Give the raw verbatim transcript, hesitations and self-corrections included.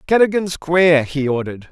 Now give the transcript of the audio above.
"Cadogan Square," he ordered.